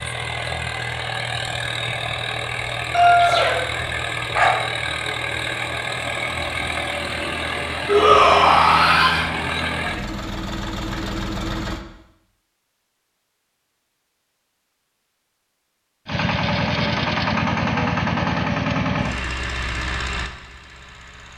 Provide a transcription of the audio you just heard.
(no speech)